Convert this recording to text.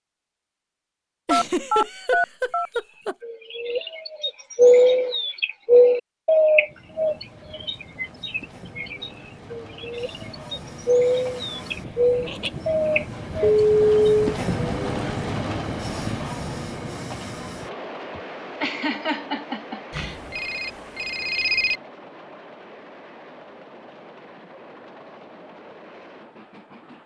(no speech)